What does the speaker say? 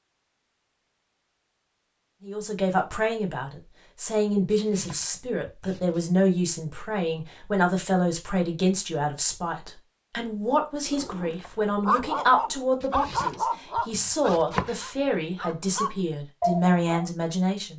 He also gave up praying about it, saying in bitterness of spirit that there was no use in praying when other fellows prayed against you out of spite. And what was his grief when, on looking up toward the boxes, he saw that the fairy had disappeared in Marianne's imagination.